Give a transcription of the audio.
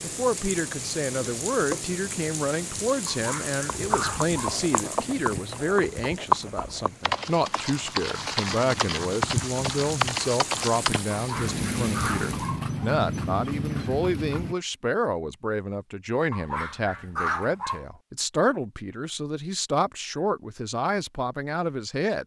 Before Peter could say another word, Teeter came running towards him, and it was plain to see that Peter was very anxious about something. Not too scared. Come back anyway, said Longbill, himself dropping down just in front of Peter. Not even Bully the English Sparrow was brave enough to join him in attacking Big Redtail. It startled Peter so that he stopped short with his eyes popping out of his head.